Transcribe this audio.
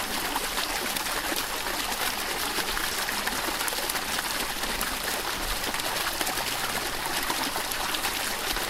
(no speech)